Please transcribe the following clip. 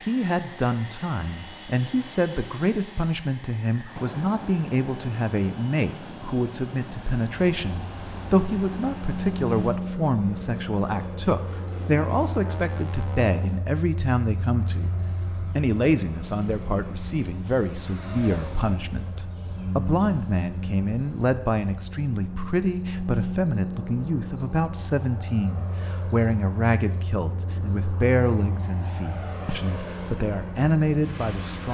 He had done time, and he said the greatest punishment to him was not being able to have a mate who would submit to penetration, though he was not particular what form the sexual act took. They are also expected to beg in every town they come to, any laziness on their part receiving very severe punishment. A blind man came in, led by an extremely pretty but effeminate-looking youth of about 17, wearing a ragged kilt and with bare legs and feet. But they are animated by the strong